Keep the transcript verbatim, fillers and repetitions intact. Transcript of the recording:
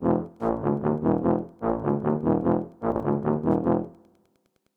(no speech)